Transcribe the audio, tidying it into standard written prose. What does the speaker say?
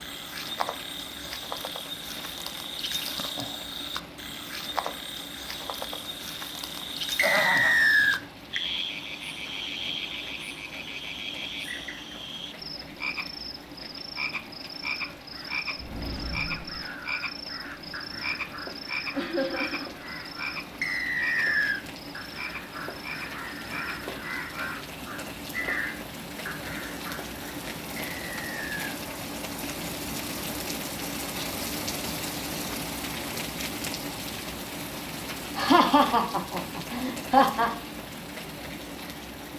(no speech)